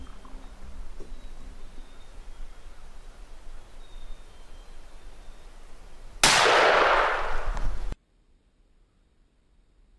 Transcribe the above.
(no speech)